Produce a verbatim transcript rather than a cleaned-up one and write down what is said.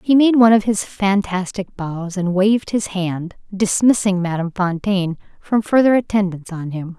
He made one of his fantastic bows and waved his hand, dismissing Madame Fontaine from further attendance on him.